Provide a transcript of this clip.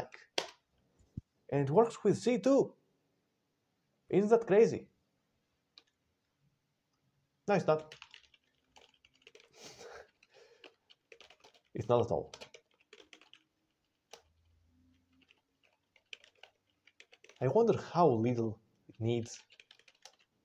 And it works with c2. Isn't that crazy? No, it's not. It's not at all. I wonder how little it needs